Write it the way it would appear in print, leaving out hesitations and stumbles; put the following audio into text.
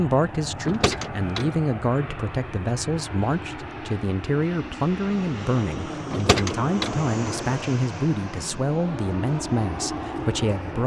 embarked his troops, and leaving a guard to protect the vessels, marched to the interior, plundering and burning, and from time to time dispatching his booty to swell the immense mass which he had brought